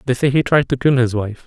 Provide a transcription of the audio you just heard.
They say he tried to kill his wife.